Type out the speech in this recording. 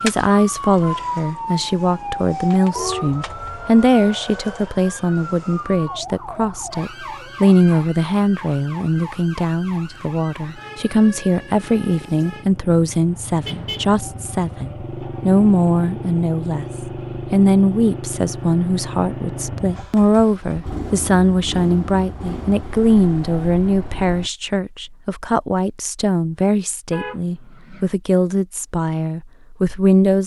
His eyes followed her as she walked toward the mill stream, and there she took her place on the wooden bridge that crossed it, leaning over the handrail and looking down into the water. She comes here every evening and throws in 7, just 7, no more and no less, and then weeps as one whose heart would split. Moreover, the sun was shining brightly, and it gleamed over a new parish church of cut white stone, very stately, with a gilded spire, with windows